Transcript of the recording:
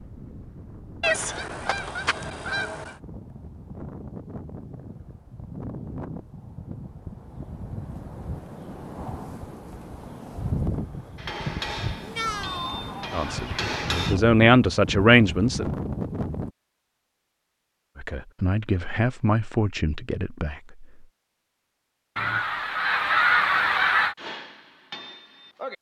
Answered. It was only under such arrangements that... and I'd give half my fortune to get it back.